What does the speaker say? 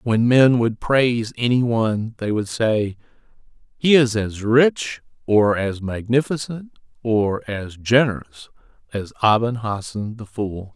When men would praise anyone, they would say, "He is as rich or as magnificent or as generous as Aben Hassan the Fool."